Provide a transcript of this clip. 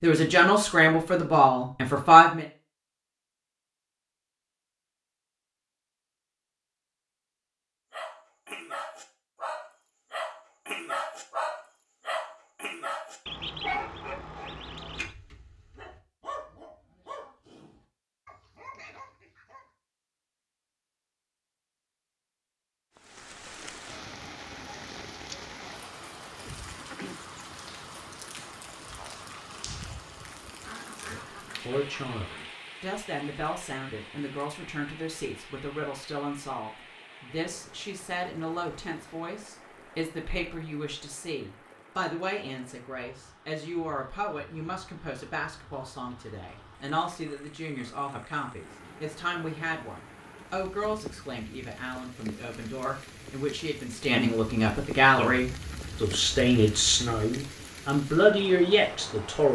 There was a general scramble for the ball, and for 5 minutes, Poor Charlie. Just then the bell sounded, and the girls returned to their seats with the riddle still unsolved. "This," she said in a low, tense voice, "is the paper you wish to see. By the way, Anne," said Grace, "as you are a poet, you must compose a basketball song today, and I'll see that the juniors all have copies. It's time we had one." "Oh, girls," exclaimed Eva Allen from the open door, in which she had been standing looking up at the gallery. "The stained snow, and bloodier yet the torrent